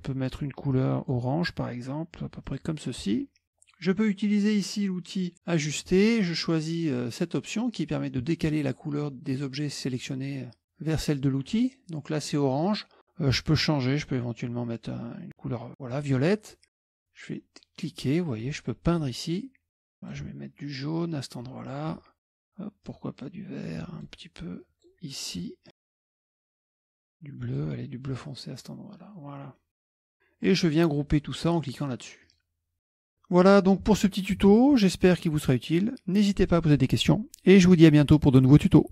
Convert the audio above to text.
peux mettre une couleur orange par exemple, à peu près comme ceci. Je peux utiliser ici l'outil ajuster, je choisis cette option qui permet de décaler la couleur des objets sélectionnés vers celle de l'outil. Donc là c'est orange, je peux changer, je peux éventuellement mettre une couleur violette. Je vais cliquer, vous voyez, je peux peindre ici. Je vais mettre du jaune à cet endroit-là. Pourquoi pas du vert, un petit peu ici. Du bleu, allez, du bleu foncé à cet endroit-là, voilà. Et je viens grouper tout ça en cliquant là-dessus. Voilà donc pour ce petit tuto, j'espère qu'il vous sera utile. N'hésitez pas à poser des questions, et je vous dis à bientôt pour de nouveaux tutos.